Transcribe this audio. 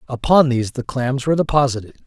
Upon these the clams were deposited.